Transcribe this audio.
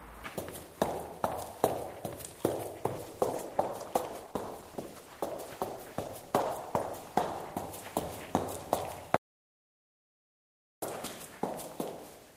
(no speech)